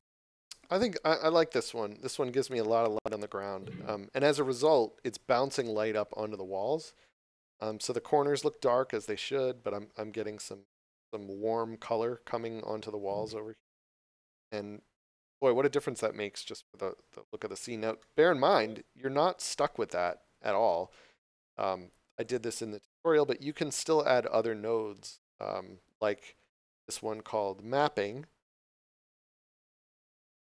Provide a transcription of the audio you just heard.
I think I like this one. This one gives me a lot of light on the ground. And as a result, it's bouncing light up onto the walls. So the corners look dark as they should, but I'm getting some warm color coming onto the walls over here. And boy, what a difference that makes just for the look of the scene. Now, bear in mind, you're not stuck with that at all. I did this in the tutorial, but you can still add other nodes, like this one called mapping.